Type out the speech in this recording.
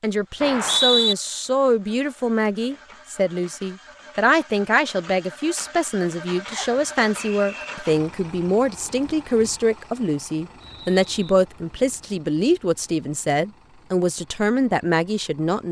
"And your plain sewing is so beautiful, Maggie," said Lucy, "that I think I shall beg a few specimens of you to show as fancy work." Nothing could be more distinctly characteristic of Lucy than that she both implicitly believed what Stephen said and was determined that Maggie should not know